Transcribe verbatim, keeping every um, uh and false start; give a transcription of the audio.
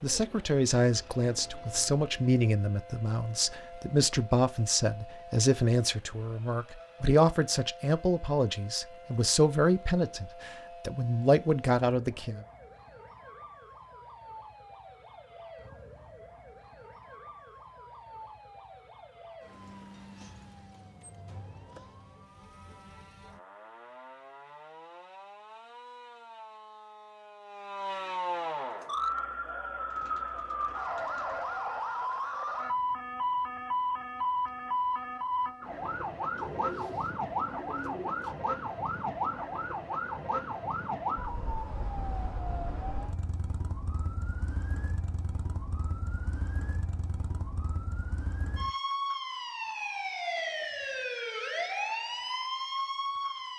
The secretary's eyes glanced with so much meaning in them at the mounds that Mister Boffin said, as if in answer to her remark, but he offered such ample apologies and was so very penitent that when Lightwood got out of the cab,